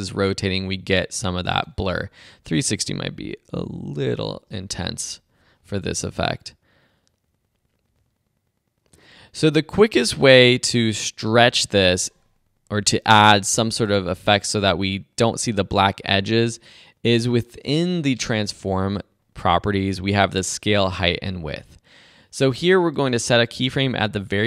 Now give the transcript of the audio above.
is rotating, we get some of that blur. 360 might be a little intense for this effect. So the quickest way to stretch this or to add some sort of effect so that we don't see the black edges is within the transform properties, we have the scale height and width. So here we're going to set a keyframe at the very